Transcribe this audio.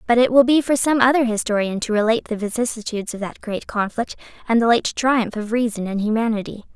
but it will be for some other historian to relate the vicissitudes of that great conflict and the late triumph of reason and humanity.